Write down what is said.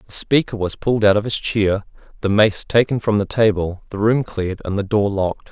The speaker was pulled out of his chair, the mace taken from the table, the room cleared, and the door locked.